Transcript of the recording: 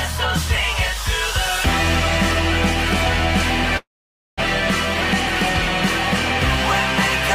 (no speech)